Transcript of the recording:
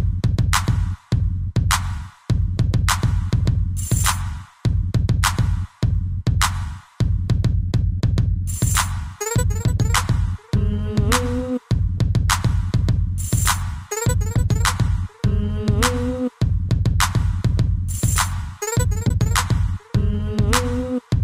(no speech)